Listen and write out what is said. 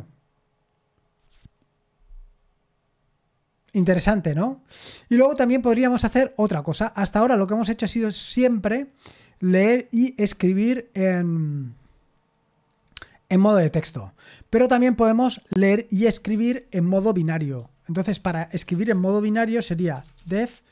Interesante, ¿no? Y luego también podríamos hacer otra cosa. Hasta ahora lo que hemos hecho ha sido siempre leer y escribir en modo de texto. Pero también podemos leer y escribir en modo binario. Entonces, para escribir en modo binario sería def